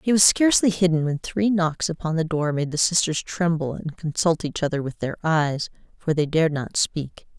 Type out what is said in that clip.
He was scarcely hidden when 3 knocks upon the door made the sisters tremble and consult each other with their eyes, for they dared not speak.